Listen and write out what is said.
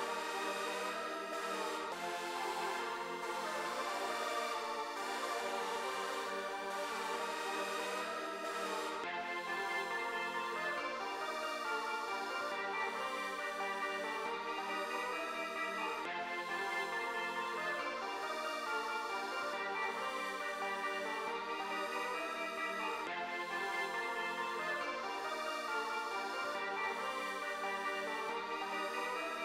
(no speech)